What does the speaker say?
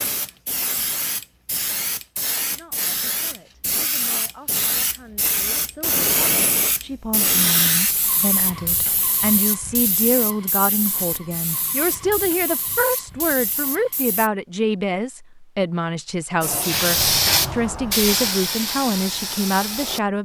Not like a poet, even though after your hands silver. She paused a moment, then added, "And you'll see dear old Garden Court again." "You're still to hear the first word from Ruthie about it, Jabez," admonished his housekeeper. Interested gaze of Ruth and Helen as she came out of the shadow